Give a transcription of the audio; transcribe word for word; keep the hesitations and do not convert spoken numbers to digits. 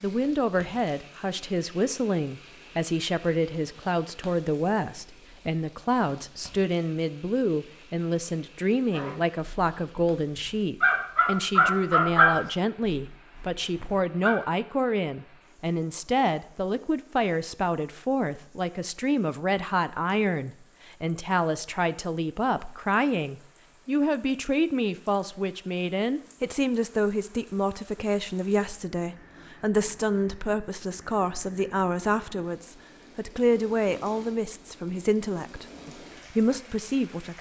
The wind overhead hushed his whistling as he shepherded his clouds toward the west, and the clouds stood in mid-blue and listened dreaming like a flock of golden sheep. And she drew the nail out gently, but she poured no ichor in, and instead the liquid fire spouted forth like a stream of red-hot iron. And Talus tried to leap up, crying, "You have betrayed me, false witch maiden!" It seemed as though his deep mortification of yesterday, and the stunned, purposeless course of the hours afterwards, had cleared away all the mists from his intellect. "You must perceive what I